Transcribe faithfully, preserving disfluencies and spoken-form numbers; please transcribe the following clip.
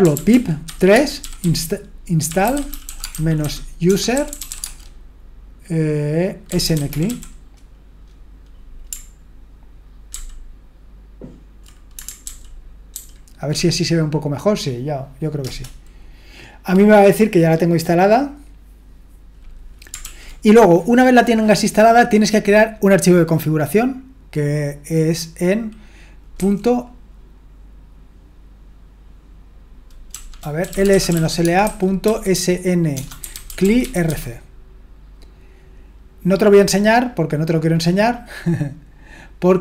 pip tres insta install menos user eh, snclean. A ver si así se ve un poco mejor. Sí, ya, yo creo que sí. A mí me va a decir que ya la tengo instalada. Y luego, una vez la tengas instalada, tienes que crear un archivo de configuración que es en punto a ver, ls-la.snclearc. No te lo voy a enseñar porque no te lo quiero enseñar.